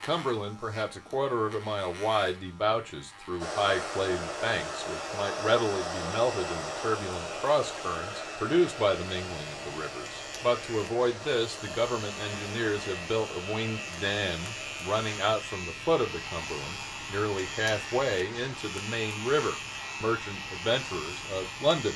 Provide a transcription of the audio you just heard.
Cumberland, perhaps a quarter of a mile wide, debouches through high clayed banks which might readily be melted in the turbulent cross-currents produced by the mingling of the rivers. But to avoid this, the government engineers have built a winged dam running out from the foot of the Cumberland, nearly halfway into the main river. Merchant adventurers of London